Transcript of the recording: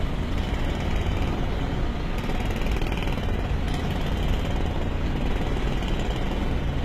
(no speech)